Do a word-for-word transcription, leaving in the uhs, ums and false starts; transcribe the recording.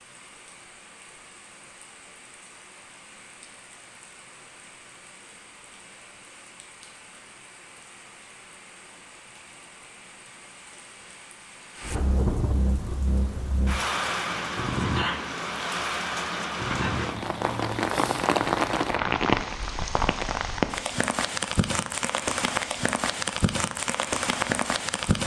(no speech)